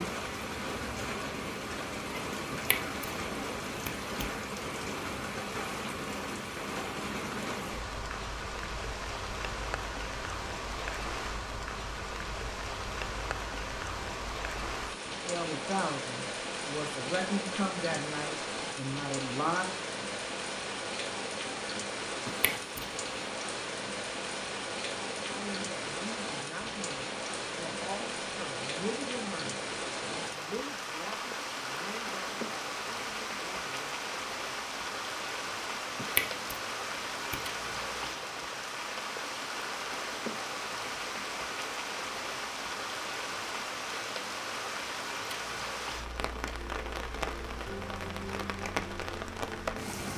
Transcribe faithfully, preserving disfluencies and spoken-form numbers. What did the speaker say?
Thousand was the record to come that night in my lot.